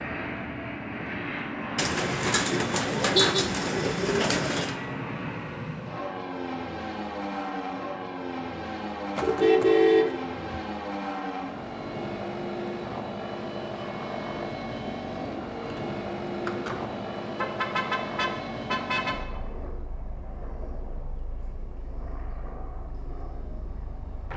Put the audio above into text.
(no speech)